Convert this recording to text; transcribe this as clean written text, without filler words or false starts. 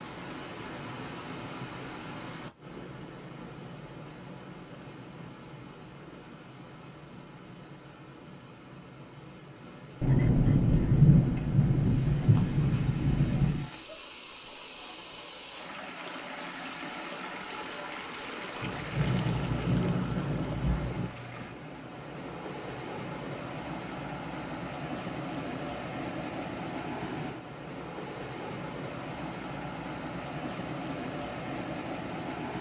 (no speech)